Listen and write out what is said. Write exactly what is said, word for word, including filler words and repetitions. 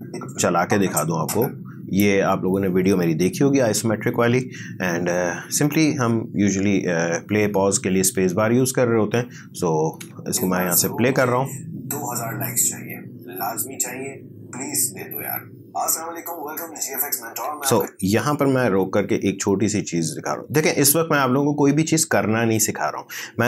चला के दिखा दूँ आपको। ये आप लोगों ने वीडियो मेरी देखी होगी आइसोमेट्रिक वाली, एंड सिंपली uh, हम यूजुअली प्ले पॉज के लिए स्पेस बार यूज़ कर रहे होते हैं। सो so, इसको मैं यहाँ से प्ले कर रहा हूँ। दो हज़ार लाइक्स चाहिए, लाजमी चाहिए, प्लीज़ दे दो यार। सो so, यहाँ पर मैं रोक करके एक छोटी सी चीज़ दिखा रहा हूँ। देखें, इस वक्त मैं आप लोगों को कोई भी चीज़ करना नहीं सिखा रहा हूँ, मैं